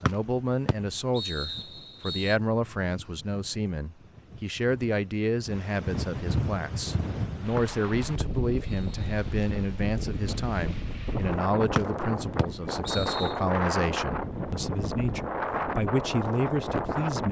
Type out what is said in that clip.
a nobleman and a soldier, for the Admiral of France was no seaman, he shared the ideas and habits of his class, nor is there reason to believe him to have been in advance of his time in a knowledge of the principles of successful colonization. Of his nature, by which he labors to please